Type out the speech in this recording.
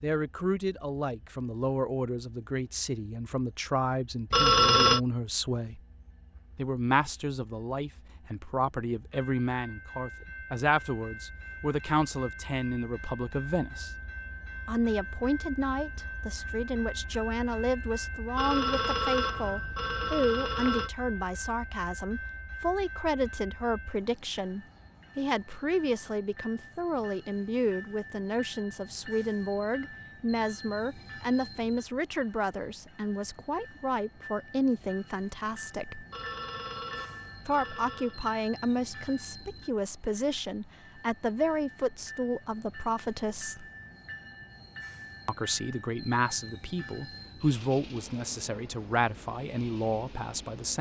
They are recruited alike from the lower orders of the great city and from the tribes and people who own her sway. They were masters of the life and property of every man in Carthage, as afterwards were the Council of 10 in the Republic of Venice. On the appointed night, the street in which Joanna lived was thronged with the faithful, who, undeterred by sarcasm, fully credited her prediction. He had previously become thoroughly imbued with the notions of Swedenborg, Mesmer, and the famous Richard brothers, and was quite ripe for anything fantastic. Tharp occupying a most conspicuous position at the very footstool of the prophetess. Democracy, the great mass of the people, whose vote was necessary to ratify any law passed by the Senate.